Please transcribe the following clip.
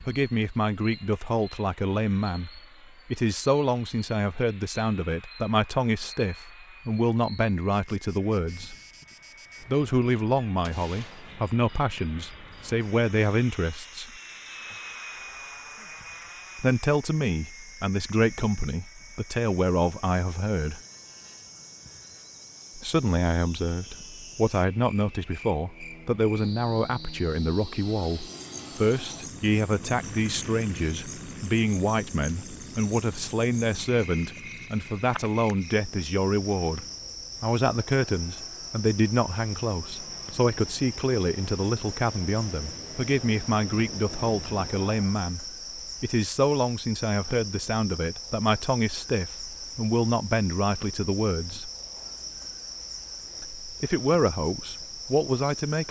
Forgive me if my Greek doth halt like a lame man. It is so long since I have heard the sound of it that my tongue is stiff, and will not bend rightly to the words. Those who live long, my Holly, have no passions, save where they have interests. Then tell to me, and this great company, the tale whereof I have heard. Suddenly I observed, what I had not noticed before, that there was a narrow aperture in the rocky wall. First, ye have attacked these strangers, being white men, and would have slain their servant, and for that alone death is your reward. I was at the curtains, and they did not hang close, so I could see clearly into the little cavern beyond them. Forgive me if my Greek doth halt like a lame man. It is so long since I have heard the sound of it that my tongue is stiff, and will not bend rightly to the words. If it were a hoax, what was I to make